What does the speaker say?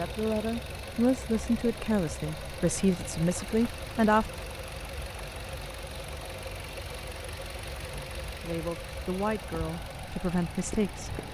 The letter, Willis listened to it carelessly, received it submissively, and after labeled "The White Girl" to prevent mistakes.